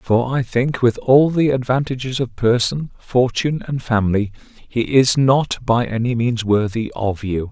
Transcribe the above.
For I think with all the advantages of person, fortune, and family, he is not by any means worthy of you.